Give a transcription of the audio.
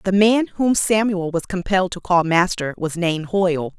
The man whom Samuel was compelled to call master was named Hoyle.